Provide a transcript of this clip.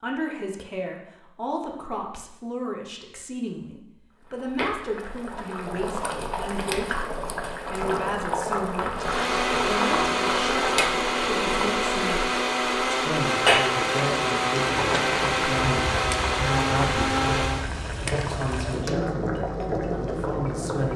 Under his care, all the crops flourished exceedingly, but the master proved to be wasteful and ungrateful, and Rubazza soon left him, and went to the shop to his next meal. Kept on to the journey, and the fog sweating